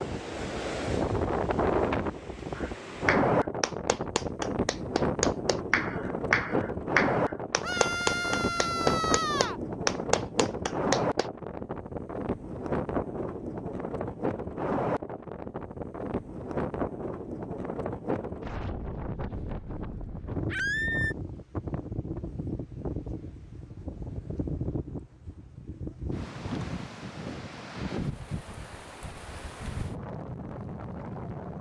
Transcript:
(no speech)